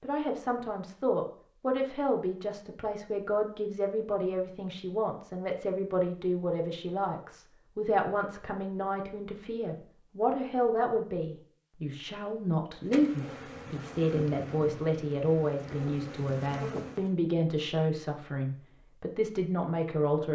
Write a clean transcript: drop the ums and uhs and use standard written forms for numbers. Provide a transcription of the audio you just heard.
But I have sometimes thought, what if hell be just a place where God gives everybody everything she wants and lets everybody do whatever she likes, without once coming nigh to interfere? What a hell that would be! "You shall not leave me," he said in that voice Letty had always been used to obey. Soon began to show suffering, but this did not make her alter